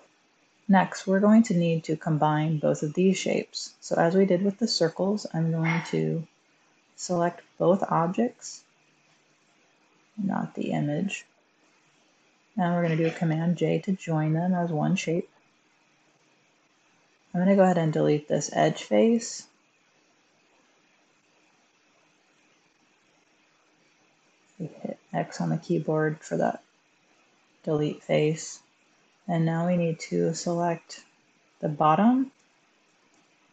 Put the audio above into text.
Next, we're going to need to combine both of these shapes. So as we did with the circles, I'm going to select both objects, not the image. And we're going to do a Command J to join them as one shape. I'm going to go ahead and delete this edge face. We hit X on the keyboard for that delete face. And now we need to select the bottom